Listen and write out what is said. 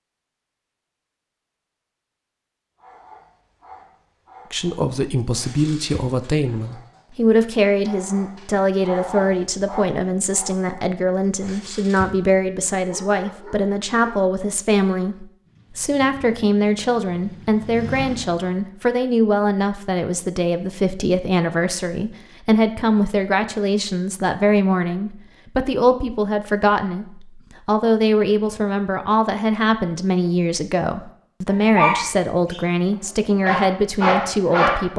Of the impossibility of attainment. He would have carried his delegated authority to the point of insisting that Edgar Linton should not be buried beside his wife, but in the chapel with his family. Soon after came their children, and their grandchildren, for they knew well enough that it was the day of the 50th anniversary, and had come with their gratulations that very morning. But the old people had forgotten it, although they were able to remember all that had happened many years ago. The marriage, said old Granny, sticking her head between the two old people.